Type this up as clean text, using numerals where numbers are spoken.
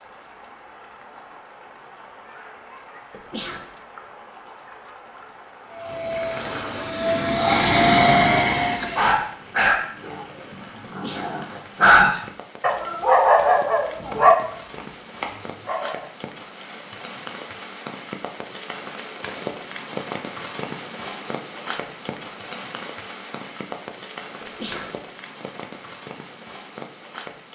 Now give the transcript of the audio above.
(no speech)